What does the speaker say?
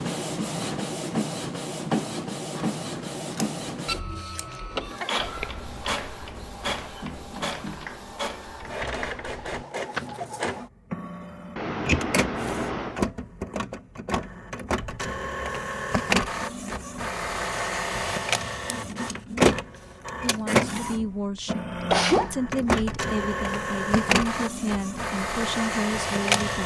Worshipped. God simply made everything by lifting his hand and pushing her slowly down.